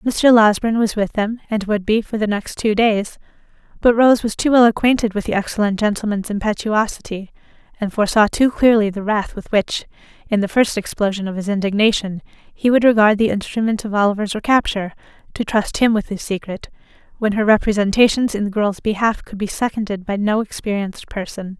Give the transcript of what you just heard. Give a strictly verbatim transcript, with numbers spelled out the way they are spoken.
Mister Losberne was with them, and would be for the next two days, but Rose was too well acquainted with the excellent gentleman's impetuosity, and foresaw too clearly the wrath with which, in the first explosion of his indignation, he would regard the instrument of Oliver's recapture, to trust him with his secret, when her representations in the girl's behalf could be seconded by no experienced person.